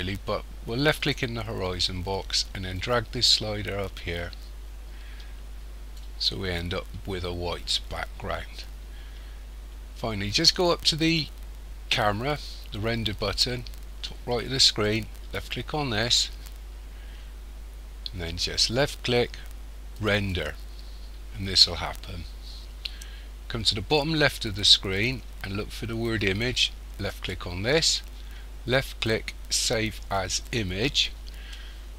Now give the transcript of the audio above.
but we'll left click in the horizon box and then drag this slider up here so we end up with a white background. Finally, just go up to the camera, the render button, top right of the screen, left click on this and then just left click, render, and this will happen. Come to the bottom left of the screen and look for the word image, left click on this, left click, save as image,